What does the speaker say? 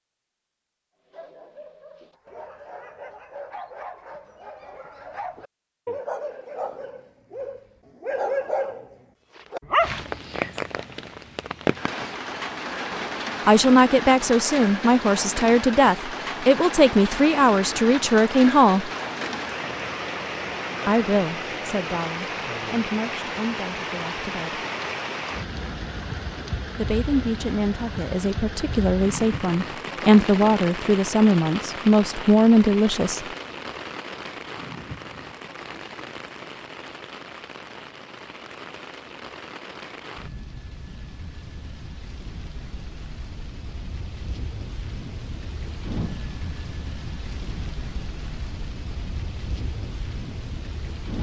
I shall not get back so soon. My horse is tired to death. It will take me 3 hours to reach Hurricane Hall. I will, said Dolly, and marched undauntedly off to bed. The bathing beach at Nantucket is a particularly safe one, and the water, through the summer months, most warm and delicious.